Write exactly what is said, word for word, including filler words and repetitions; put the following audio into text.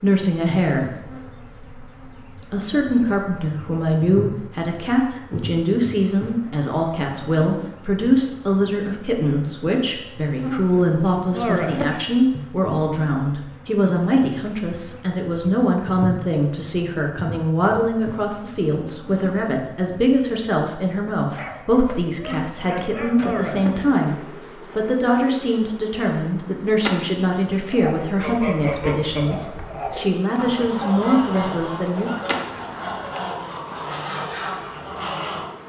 nursing a hare. A certain carpenter whom I knew had a cat which in due season, as all cats will, produced a litter of kittens which, very cruel and thoughtless was the action, were all drowned. She was a mighty huntress, and it was no uncommon thing to see her coming waddling across the fields with a rabbit as big as herself in her mouth. Both these cats had kittens at the same time, but the daughter seemed determined that nursing should not interfere with her hunting expeditions. She lavishes more caresses than you.